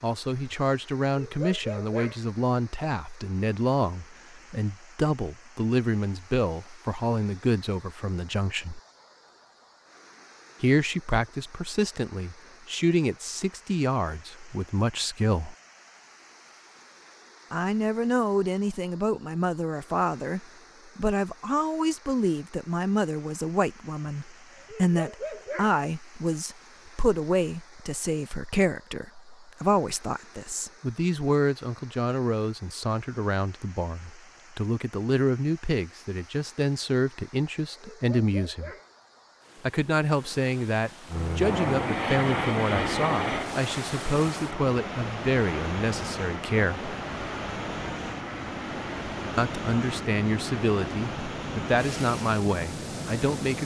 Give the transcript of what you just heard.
Also, he charged a round commission on the wages of Lon Taft and Ned Long, and doubled the liveryman's bill for hauling the goods over from the junction. Here she practiced persistently, shooting at 60 yards with much skill. I never knowed anything about my mother or father, but I've always believed that my mother was a white woman, and that I was put away to save her character. I've always thought this. With these words, Uncle John arose and sauntered around to the barn to look at the litter of new pigs that had just then served to interest and amuse him. I could not help saying that, judging up the family from what I saw, I should suppose the toilet a very unnecessary care. Not to understand your civility, but that is not my way. I don't make a